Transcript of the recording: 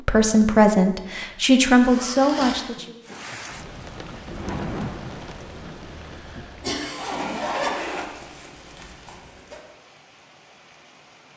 person present. She trembled so much that she...